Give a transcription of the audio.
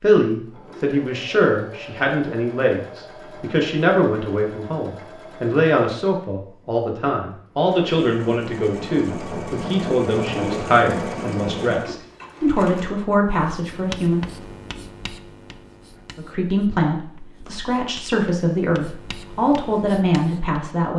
Philly said he was sure she hadn't any legs, because she never went away from home, and lay on a sofa all the time. All the children wanted to go too, but he told them she was tired and must rest. And toilet to a forward passage for a human. A creeping plant, the scratched surface of the earth, all told that a man had passed that way.